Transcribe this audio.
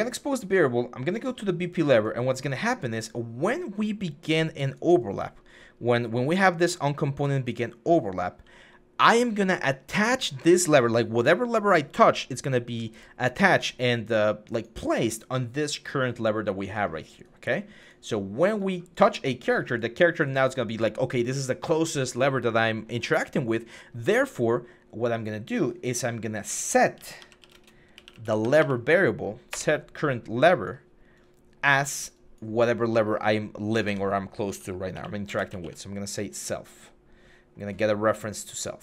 expose the variable. I'm going to go to the BP lever, and what's going to happen is when we begin an overlap, when we have this onComponent begin overlap, I am going to attach this lever, like whatever lever I touch, it's going to be attached and like placed on this current lever that we have right here, okay? So when we touch a character, the character now is going to be like, okay, this is the closest lever that I'm interacting with. Therefore, what I'm going to do is I'm going to set the lever variable, set current lever as whatever lever I'm living or I'm close to right now, I'm interacting with. So I'm going to say self. I'm going to get a reference to self.